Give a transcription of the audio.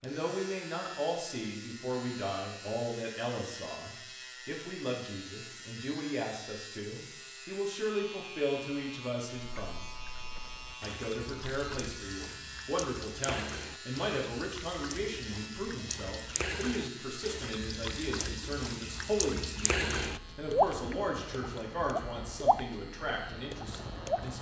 And though we may not all see before we die all that Ella saw, if we love Jesus and do what he asks us to, he will surely fulfill to each of us his promise. I go to prepare a place for you. Wonderful talent, and might have a rich congregation who prove himself, but he is persistent in his ideas concerning this holiness movement. And of course a large church like ours wants something to attract and interest